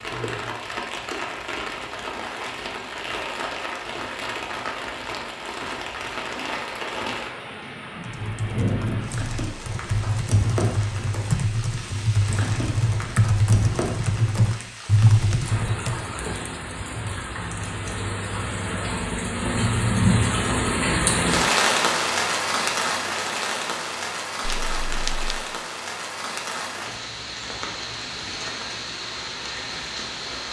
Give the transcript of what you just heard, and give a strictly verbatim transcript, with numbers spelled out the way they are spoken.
(no speech)